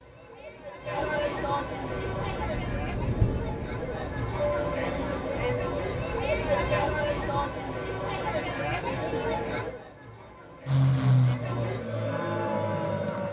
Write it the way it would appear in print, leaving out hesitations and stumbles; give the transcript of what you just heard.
(no speech)